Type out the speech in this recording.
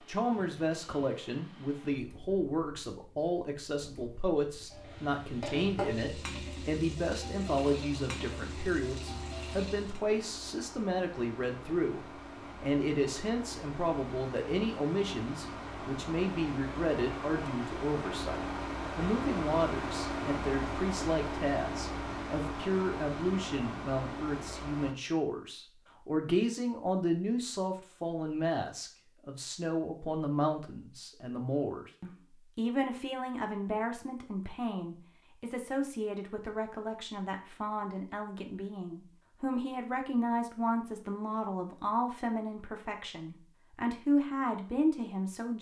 Chalmers' vast collection, with the whole works of all accessible poets not contained in it, and the best anthologies of different periods, have been twice systematically read through, and it is hence improbable that any omissions, which may be regretted, are due to oversight. The moving waters, at their priest-like task of pure ablution round earth's human shores, or gazing on the new soft fallen mask of snow upon the mountains and the moors. Even a feeling of embarrassment and pain is associated with the recollection of that fond and elegant being, whom he had recognized once as the model of all feminine perfection, and who had been to him so